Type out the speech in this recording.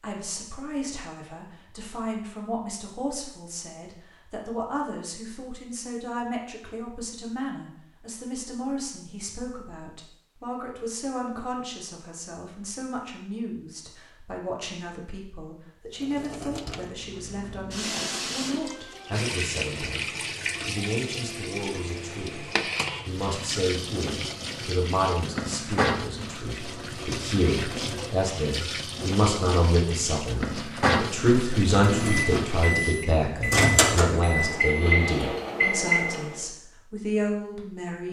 I was surprised, however, to find from what Mr. Horsfall said that there were others who thought in so diametrically opposite a manner as the Mr. Morrison he spoke about. Margaret was so unconscious of herself and so much amused by watching other people that she never thought whether she was left uninterested or not. As it was celebrated, to be anxious the war was a truth. You must say here, to the minds the spirit was a truth. Here, that's there, you must not omit the supplement. The truth whose untruth they tried to get back of, and at last they really did. Exultance, with the old merry